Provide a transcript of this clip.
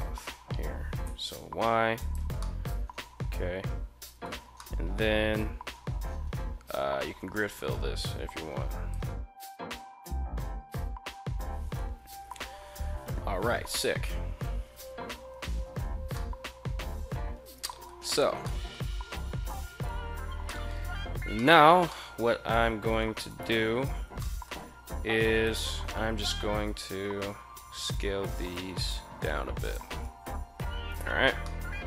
here. So Y, okay, and then you can grid fill this if you want. Alright, sick. So now what I'm going to do is I'm just going to scale these down a bit. Alright.